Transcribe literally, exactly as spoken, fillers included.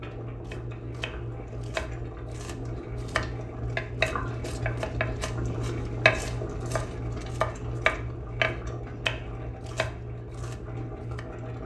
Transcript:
(no speech)